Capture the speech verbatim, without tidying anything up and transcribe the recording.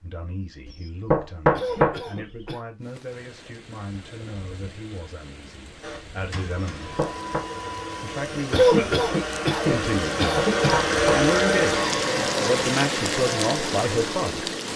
and uneasy. He looked uneasy, and it required no very astute mind to know that he was uneasy, out of his element. In fact, we were continued. And where it is? What the match was broken off by her father.